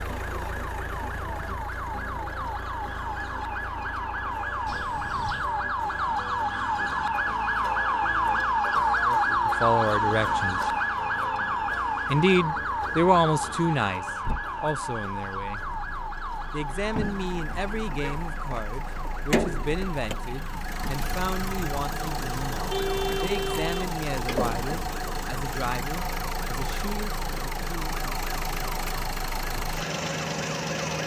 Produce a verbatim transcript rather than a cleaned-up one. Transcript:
Follow our directions. Indeed, they were almost too nice, also in their way. They examined me in every game of cards which has been invented, and found me wanting to know. They examined me as a rider, as a driver, as a shooter,